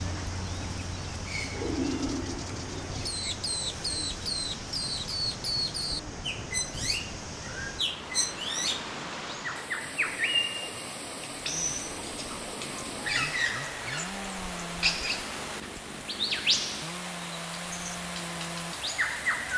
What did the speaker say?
(no speech)